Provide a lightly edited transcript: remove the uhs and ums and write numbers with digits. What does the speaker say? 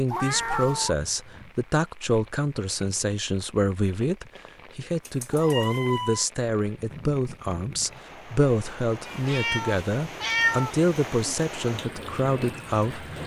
In this process, the tactual counter-sensations were vivid. He had to go on with the staring at both arms, both held near together, until the perception had crowded out